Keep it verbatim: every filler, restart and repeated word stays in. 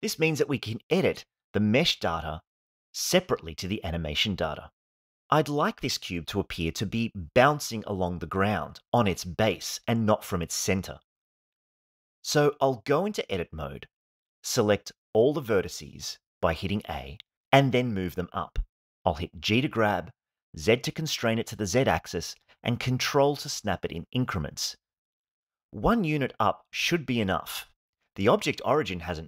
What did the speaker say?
This means that we can edit the mesh data separately to the animation data. I'd like this cube to appear to be bouncing along the ground on its base and not from its center. So I'll go into edit mode, select all the vertices by hitting A, and then move them up. I'll hit G to grab, Z to constrain it to the Z-axis, and Control to snap it in increments. One unit up should be enough. The object origin hasn't